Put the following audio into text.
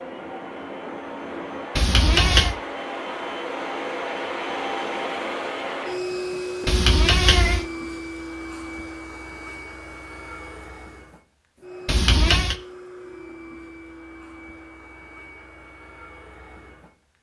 (no speech)